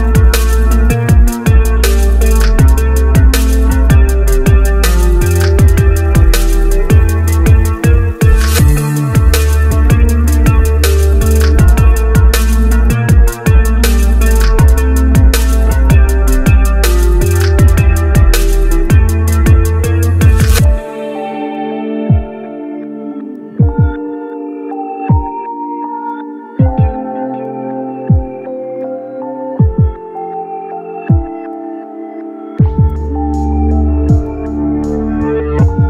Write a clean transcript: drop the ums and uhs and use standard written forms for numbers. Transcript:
(no speech)